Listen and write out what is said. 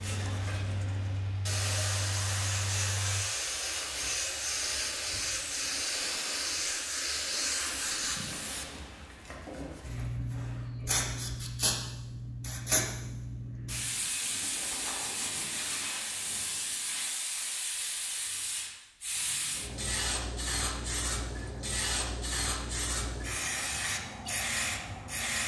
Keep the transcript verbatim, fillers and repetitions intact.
(no speech)